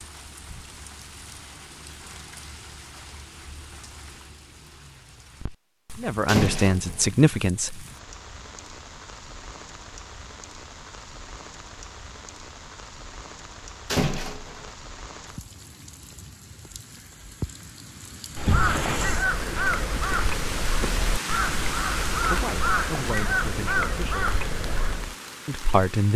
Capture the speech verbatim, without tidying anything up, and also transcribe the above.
Never understands its significance. Part in